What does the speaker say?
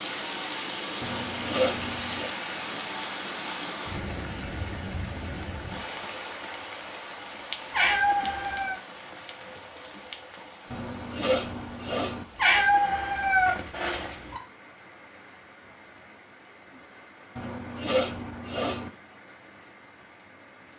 (no speech)